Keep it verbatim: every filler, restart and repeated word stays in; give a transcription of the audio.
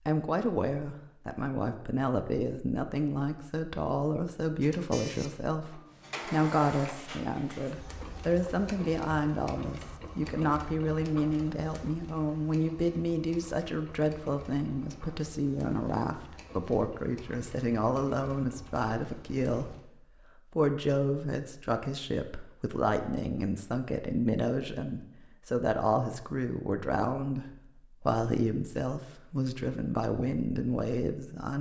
I'm quite aware that my wife Penelope is nothing like so tall or so beautiful as yourself. Now, goddess, he answered, there is something behind all this. You cannot be really meaning to help me home when you bid me do such a dreadful thing as put to sea on a raft, the poor creature sitting all alone astride of a keel. For Jove had struck his ship with lightning and sunk it in mid-ocean, so that all his crew were drowned, while he himself was driven by wind and waves on